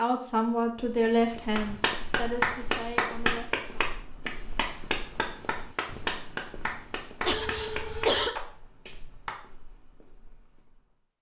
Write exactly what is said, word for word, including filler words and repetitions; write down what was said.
out somewhat to their left hand, that is to say, on the west side.